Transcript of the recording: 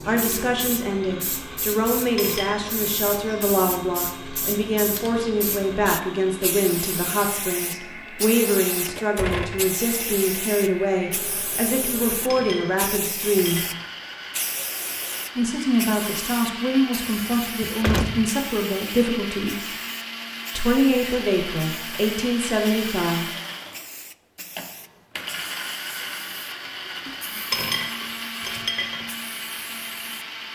Our discussions ended, Jerome made a dash from the shelter of the lava block and began forcing his way back against the wind to the hot springs, wavering and struggling to resist being carried away, as if he were fording a rapid stream. In setting about this task, William was confronted with almost insuperable difficulties. 28th of April, 1875.